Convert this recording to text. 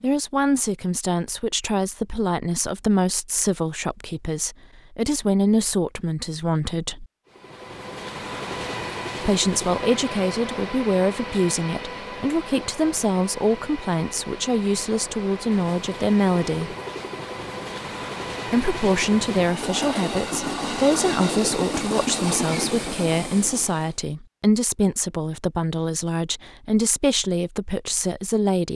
There is one circumstance which tries the politeness of the most civil shopkeepers. It is when an assortment is wanted. Patients well educated will beware of abusing it, and will keep to themselves all complaints which are useless towards a knowledge of their malady. In proportion to their official habits, those in office ought to watch themselves with care in society, indispensable if the bundle is large, and especially if the purchaser is a lady.